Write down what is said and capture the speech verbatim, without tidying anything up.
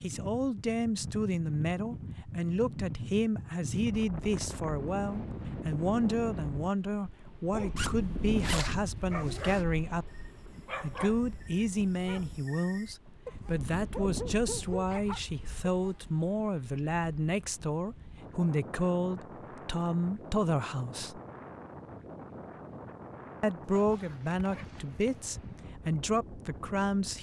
His old dame stood in the meadow and looked at him as he did this for a while, and wondered and wondered what it could be her husband was gathering up. A good, easy man he was, but that was just why she thought more of the lad next door, whom they called Tom Totherhouse. The lad broke a bannock to bits and dropped the crumbs